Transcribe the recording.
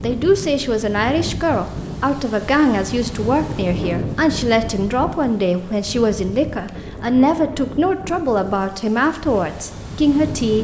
They do say she was an Irish girl, out of a gang as used to work near here, and she let him drop one day when she was in liquor, and never took no trouble about him afterwards, making her tea